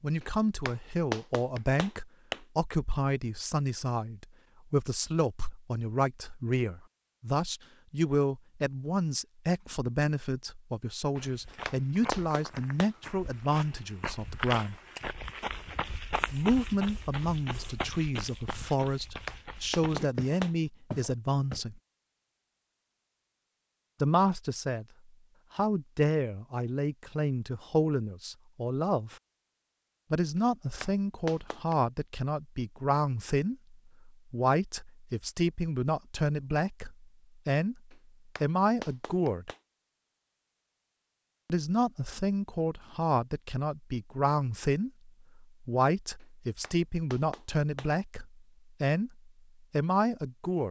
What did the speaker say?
When you come to a hill or a bank, occupy the sunny side, with the slope on your right rear. Thus, you will at once act for the benefit of your soldiers and utilize the natural advantages of the ground. Movement amongst the trees of a forest shows that the enemy is advancing. The Master said, "How dare I lay claim to holiness or love? But is not a thing called heart that cannot be ground thin? White, if steeping will not turn it black? And am I a gourd? But is not a thing called heart that cannot be ground thin? White, if steeping will not turn it black? And am I a gourd?"